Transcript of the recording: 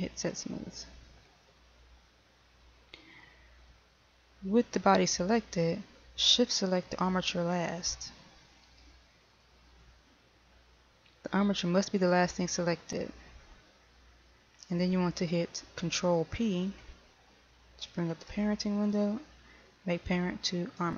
hit set smooth. With the body selected, shift select the armature last. The armature must be the last thing selected. And then you want to hit Control P to bring up the parenting window, make parent to armature.